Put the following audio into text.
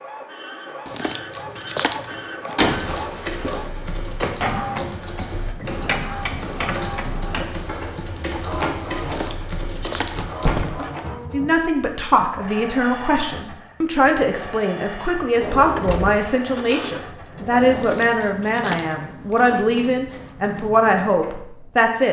Do nothing but talk of the eternal questions. I'm trying to explain as quickly as possible my essential nature. That is what manner of man I am, what I believe in, and for what I hope. That's it.